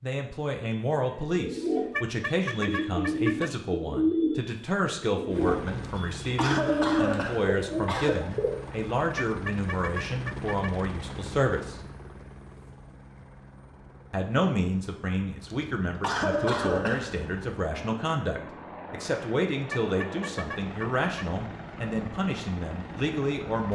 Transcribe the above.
They employ a moral police, which occasionally becomes a physical one, to deter skillful workmen from receiving and employers from giving a larger remuneration for a more useful service. Had no means of bringing its weaker members up to its ordinary standards of rational conduct, except waiting till they do something irrational and then punishing them legally or morally.